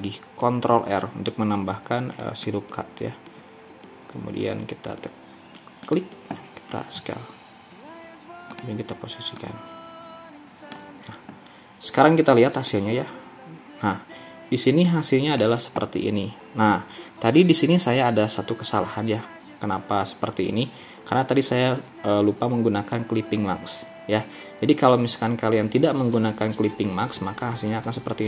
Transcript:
Ctrl R untuk menambahkan sirup cut ya. Kemudian kita klik, kita scale, kemudian kita posisikan. Nah, sekarang kita lihat hasilnya ya. Nah, di sini hasilnya adalah seperti ini. Nah, tadi di sini saya ada satu kesalahan ya. Kenapa seperti ini? Karena tadi saya lupa menggunakan clipping mask ya. Jadi kalau misalkan kalian tidak menggunakan clipping mask, maka hasilnya akan seperti ini.